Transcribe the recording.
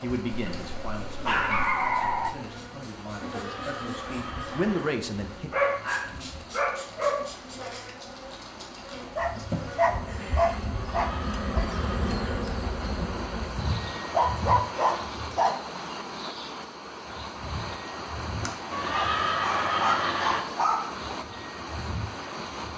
He would begin his final sprint to finish 100 miles at his utmost speed, win the race, and then hit.